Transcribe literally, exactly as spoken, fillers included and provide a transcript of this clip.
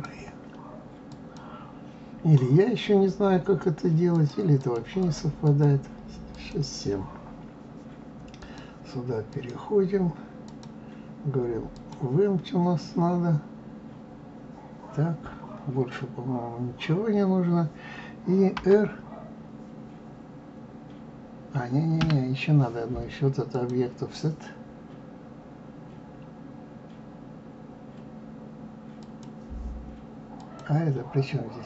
Или я еще не знаю, как это делать, или это вообще не совпадает. Сейчас семь. Сюда переходим. Говорим, в empty у нас надо. Так, больше, по-моему, ничего не нужно. И R. А, не-не-не, еще надо одно, еще вот это объект offset. А это при чем здесь?